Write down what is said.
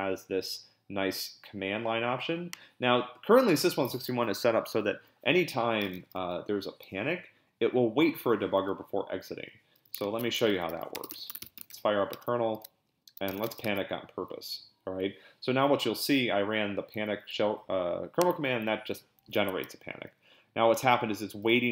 has this nice command line option. Now, currently Sys161 is set up so that anytime there's a panic, it will wait for a debugger before exiting. So let me show you how that works. Let's fire up a kernel, and let's panic on purpose. All right. So now what you'll see, I ran the panic shell kernel command, and that just generates a panic. Now what's happened is it's waiting